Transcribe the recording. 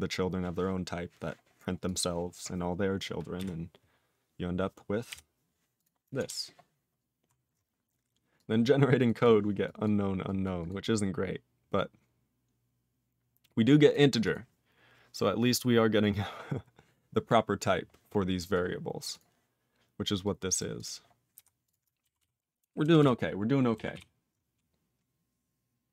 the children of their own type that print themselves and all their children, and you end up with this. Then generating code, we get unknown, unknown, which isn't great, but we do get integer. So at least we are getting the proper type for these variables, which is what this is. We're doing okay. We're doing okay.